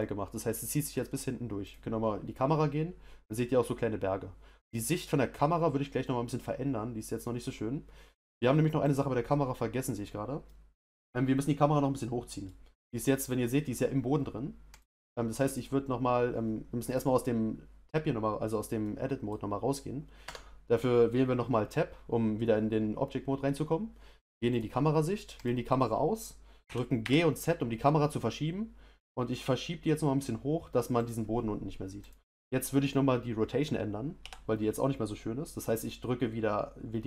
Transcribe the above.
gemacht. Das heißt, es zieht sich jetzt bis hinten durch. Wir können nochmal in die Kamera gehen, dann seht ihr auch so kleine Berge. Die Sicht von der Kamera würde ich gleich nochmal ein bisschen verändern, die ist jetzt noch nicht so schön. Wir haben nämlich noch eine Sache bei der Kamera vergessen, sehe ich gerade. Wir müssen die Kamera noch ein bisschen hochziehen. Die ist jetzt, wenn ihr seht, die ist ja im Boden drin. Das heißt, ich würde nochmal, wir müssen erstmal aus dem Tab hier nochmal, also aus dem Edit-Mode nochmal rausgehen. Dafür wählen wir nochmal Tab, um wieder in den Object-Mode reinzukommen. Gehen in die Kamerasicht, wählen die Kamera aus, drücken G und Z, um die Kamera zu verschieben. Und ich verschiebe die jetzt nochmal ein bisschen hoch, dass man diesen Boden unten nicht mehr sieht. Jetzt würde ich nochmal die Rotation ändern, weil die jetzt auch nicht mehr so schön ist. Das heißt, ich drücke wieder, wähle